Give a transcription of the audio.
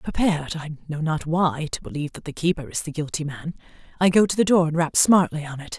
Prepared, I know not why, to believe that the keeper is the guilty man, I go to the door and rap smartly on it.